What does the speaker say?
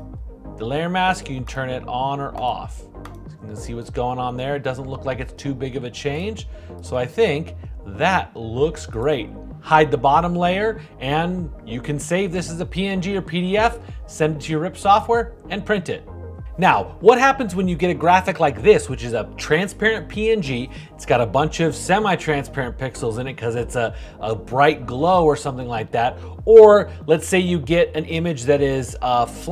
The layer mask, you can turn it on or off. You can see what's going on there. It doesn't look like it's too big of a change. So I think that looks great. Hide the bottom layer, and you can save this as a PNG or PDF, send it to your RIP software, and print it. Now, what happens when you get a graphic like this, which is a transparent PNG? It's got a bunch of semi-transparent pixels in it because it's a bright glow or something like that. Or let's say you get an image that is flat.